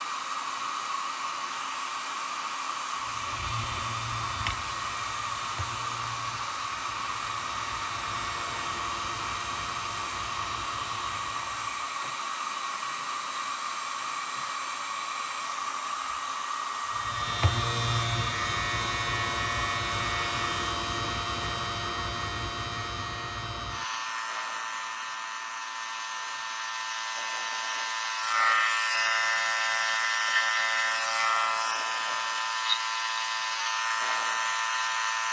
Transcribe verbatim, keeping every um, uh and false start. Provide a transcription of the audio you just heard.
(no speech)